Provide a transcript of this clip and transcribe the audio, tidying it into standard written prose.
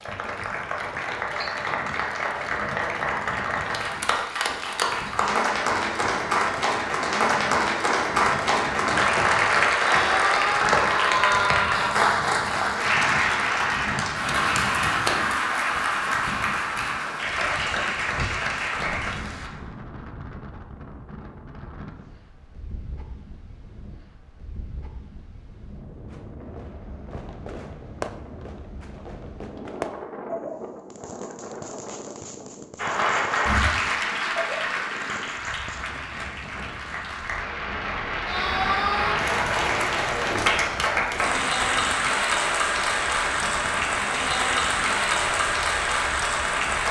(no speech)